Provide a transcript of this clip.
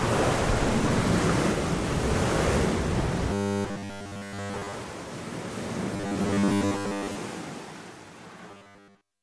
(no speech)